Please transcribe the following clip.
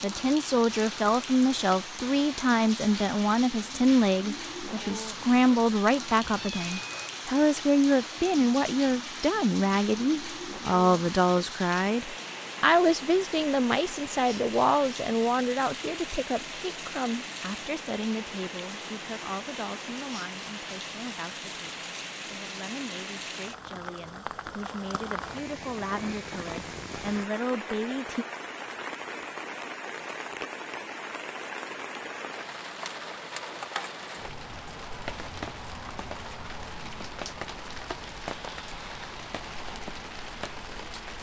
The tin soldier fell from the shelf 3 times and bent one of his tin legs, but he scrambled right back up again. "Tell us where you have been and what you have done, Raggedy!" all the dolls cried. "I was visiting the mice inside the walls and wandered out here to pick up cake crumbs." After setting the table, he took all the dolls from the line and placed them about the table. They had lemonade with grape jelly in it, which made it a beautiful lavender color, and little baby